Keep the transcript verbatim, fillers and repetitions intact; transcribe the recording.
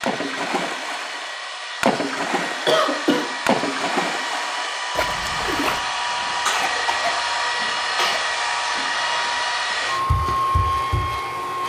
(no speech)